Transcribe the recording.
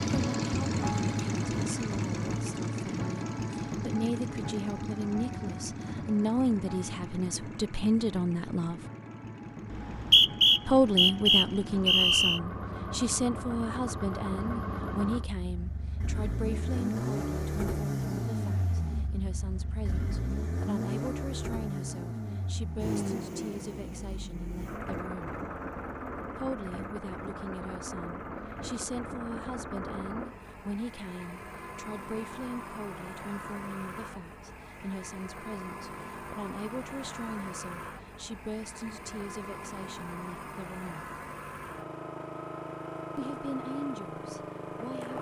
But neither could she help loving Nicholas and knowing that his happiness depended on that love. Coldly, without looking at her son, she sent for her husband and, when he came, tried briefly and coldly to inform him of the fact in her son's presence, but unable to restrain herself, she burst into tears of vexation and left the room. Coldly, without looking at her son, she sent for her husband and, when he came, tried briefly and coldly to inform him of the fact in her son's presence, but unable to restrain herself, she burst into tears of vexation and left the room. "We have been angels. Why have